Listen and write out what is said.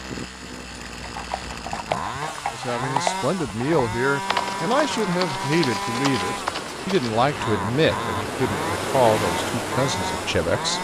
was having a splendid meal here, and I should have hated to leave it. He didn't like to admit that he couldn't recall those two cousins of Chebec's.